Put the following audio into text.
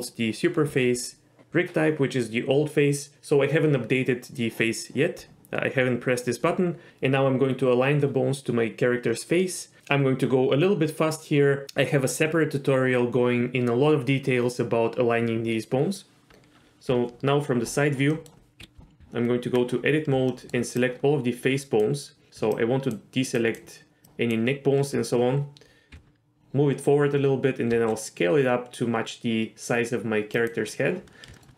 the superface rig type, which is the old face. So I haven't updated the face yet. I haven't pressed this button, and now I'm going to align the bones to my character's face. I'm going to go a little bit fast here. I have a separate tutorial going in a lot of details about aligning these bones. So now from the side view, I'm going to go to edit mode and select all of the face bones. So I want to deselect any neck bones and so on. Move it forward a little bit, and then I'll scale it up to match the size of my character's head.